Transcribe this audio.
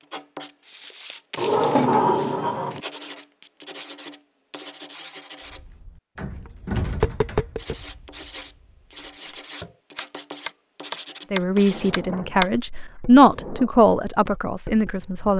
They were reseated in the carriage, not to call at Uppercross in the Christmas holiday.